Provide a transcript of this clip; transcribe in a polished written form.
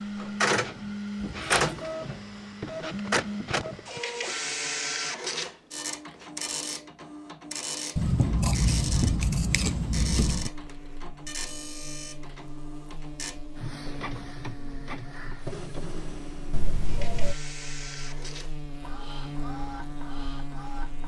(no speech)